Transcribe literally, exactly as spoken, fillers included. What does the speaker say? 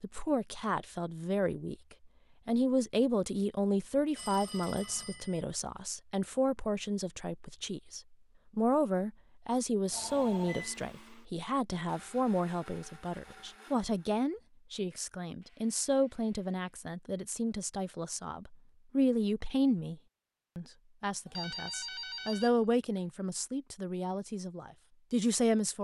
The poor cat felt very weak, and he was able to eat only thirty-five mullets with tomato sauce and four portions of tripe with cheese. Moreover, as he was so in need of strength, he had to have four more helpings of butteridge. "What, again?" she exclaimed, in so plaintive an accent that it seemed to stifle a sob. "Really, you pain me," asked the Countess, as though awakening from a sleep to the realities of life. "Did you say a misfortune?"